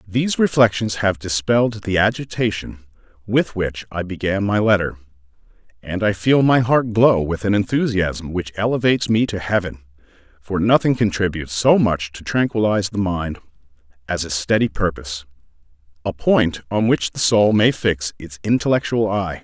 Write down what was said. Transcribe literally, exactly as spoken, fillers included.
These reflections have dispelled the agitation with which I began my letter, and I feel my heart glow with an enthusiasm which elevates me to heaven, for nothing contributes so much to tranquilize the mind as a steady purpose, a point on which the soul may fix its intellectual eye.